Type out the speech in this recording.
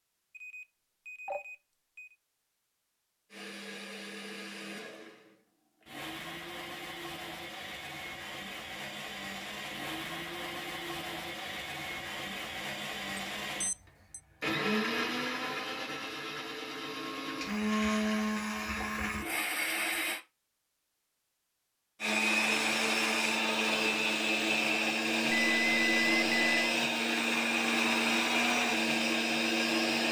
(no speech)